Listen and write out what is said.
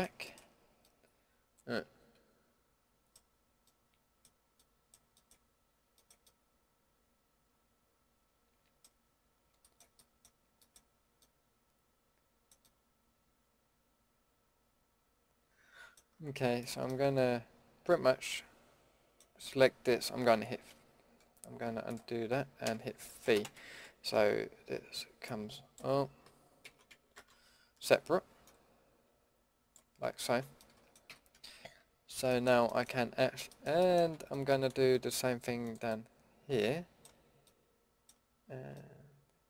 back. Alright. Okay, so I'm gonna pretty much select this. I'm gonna undo that and hit V. So this comes all separate, like so. So now I can and I'm gonna do the same thing down here.